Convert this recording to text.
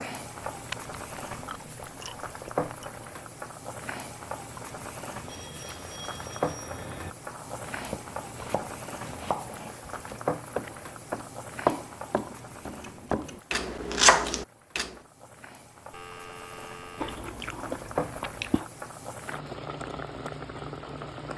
(no speech)